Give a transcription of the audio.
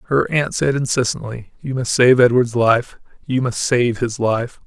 Her aunt said insistently, "You must save Edward's life. You must save his life."